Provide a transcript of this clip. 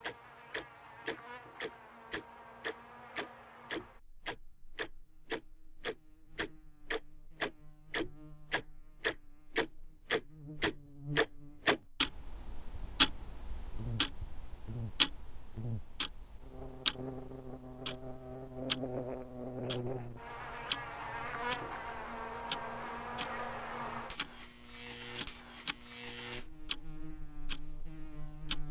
(no speech)